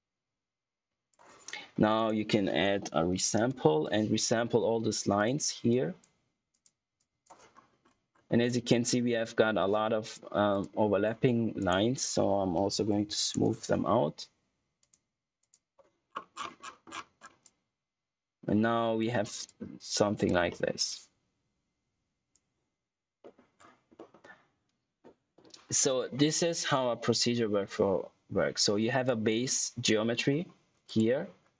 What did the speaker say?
Now you can add a resample and resample all these lines here. And as you can see, we have got a lot of overlapping lines, so I'm also going to smooth them out. And now we have something like this. So this is how a procedure workflow works. So you have a base geometry here,